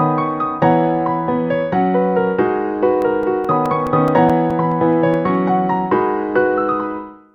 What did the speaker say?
(no speech)